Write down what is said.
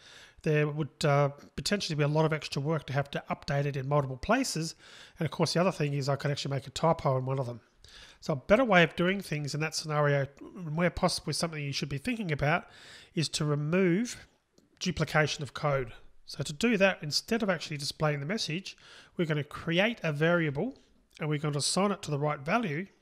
there would potentially be a lot of extra work to have to update it in multiple places. And of course, the other thing is I could actually make a typo in one of them. So a better way of doing things in that scenario, where possible something you should be thinking about, is to remove duplication of code. So to do that, instead of actually displaying the message, we're going to create a variable and we're going to assign it to the right value.